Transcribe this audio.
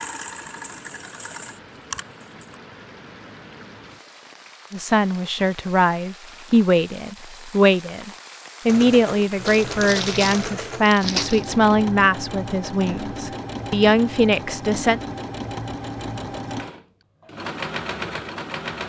The sun was sure to rise. He waited. Immediately, the great bird began to fan the sweet-smelling mass with his wings. The young phoenix descended.